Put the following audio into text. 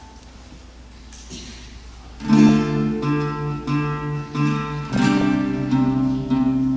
(no speech)